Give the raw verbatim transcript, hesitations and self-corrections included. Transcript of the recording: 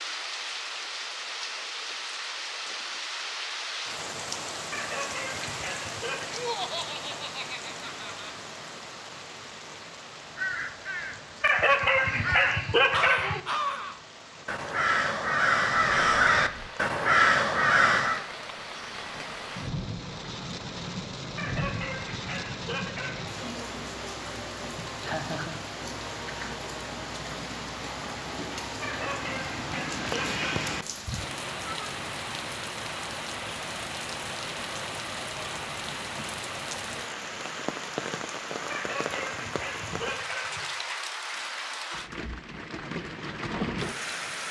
(no speech)